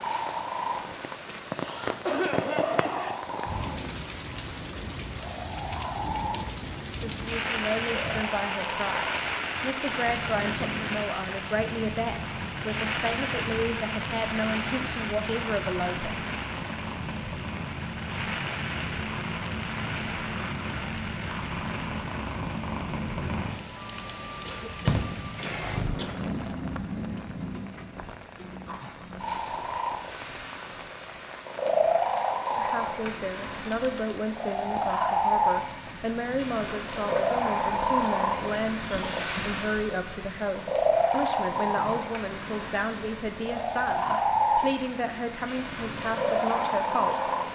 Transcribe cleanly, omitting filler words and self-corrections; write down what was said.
Distribution no less than by her tribe. Mr. Gradgrind took the mill owner greatly aback with the statement that Louisa had had no intention whatever of eloping. Halfway there, another boat went sailing across the harbour, and Mary Margaret saw a woman and 2 men land from it and hurry up to the house. Astonishment when the old woman called Bounderby her dear son, pleading that her coming to his house was not her fault,